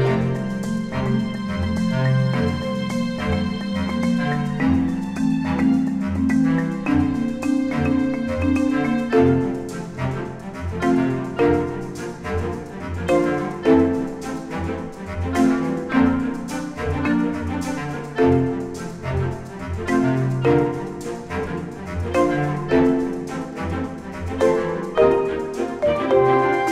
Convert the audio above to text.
(no speech)